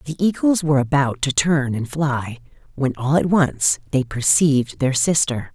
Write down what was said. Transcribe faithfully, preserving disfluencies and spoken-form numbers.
The eagles were about to turn and fly, when all at once they perceived their sister.